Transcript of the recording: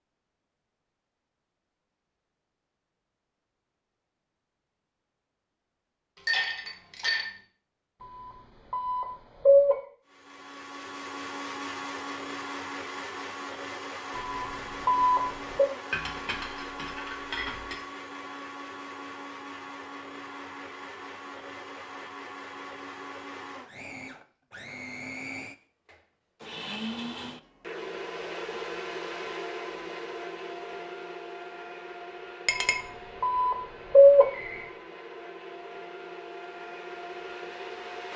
(no speech)